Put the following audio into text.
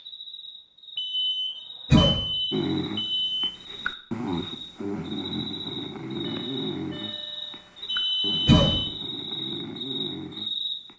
(no speech)